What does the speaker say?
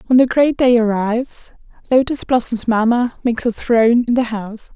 When the great day arrives, Lotus Blossom's mama makes a throne in the house.